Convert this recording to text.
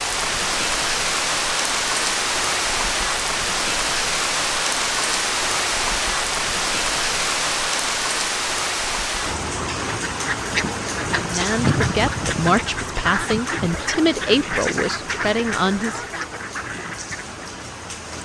And forget that March was passing and timid April was treading on his